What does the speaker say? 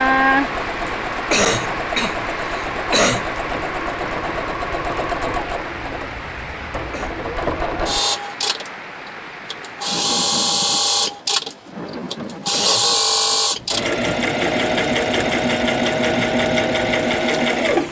(no speech)